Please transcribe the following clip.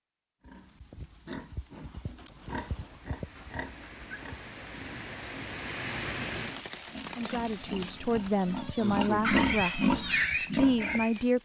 And gratitude towards them till my last breath. These, my dear